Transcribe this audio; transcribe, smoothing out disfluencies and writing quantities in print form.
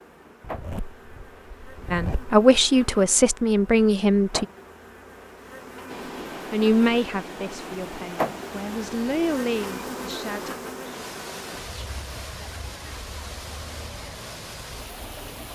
And I wish you to assist me in bringing him to... And you may have this for your payment. Where is Leoline? He shouted.